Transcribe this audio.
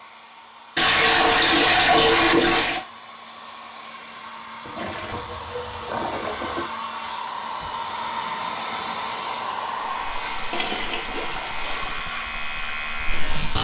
(no speech)